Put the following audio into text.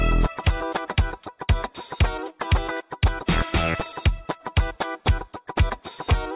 (no speech)